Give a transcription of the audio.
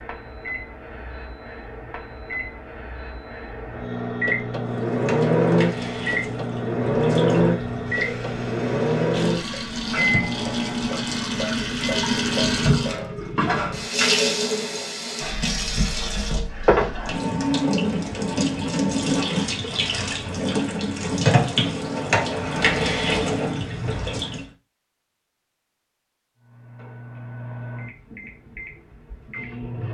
(no speech)